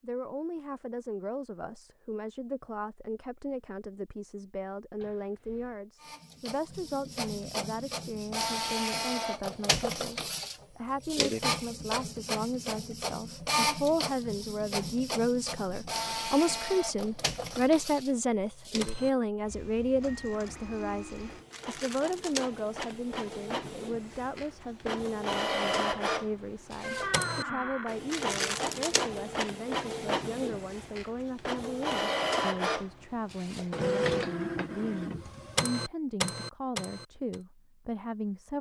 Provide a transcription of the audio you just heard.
There were only 6 girls of us, who measured the cloth and kept an account of the pieces baled and their length in yards. The best result to me of that experience has been the friendship of my people. A happiness which must last as long as life itself. The whole heavens were of a deep rose color, almost crimson, reddest at the zenith, and paling as it radiated towards the horizon. If the vote of the mill girls had been taken, it would doubtless have been unanimous on the anti-slavery side. To travel by either is scarcely less an adventure to us younger ones than going up in a balloon. Alice was traveling in the direction of Union, intending to call there too, but having several